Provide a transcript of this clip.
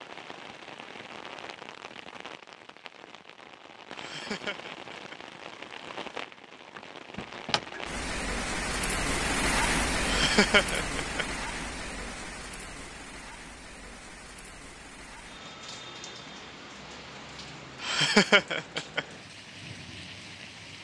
(no speech)